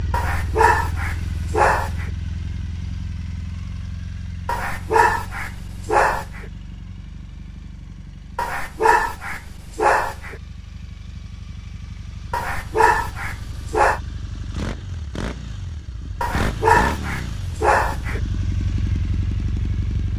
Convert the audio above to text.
(no speech)